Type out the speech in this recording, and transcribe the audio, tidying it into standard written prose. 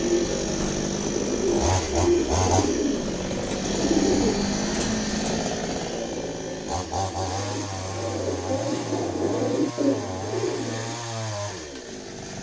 (no speech)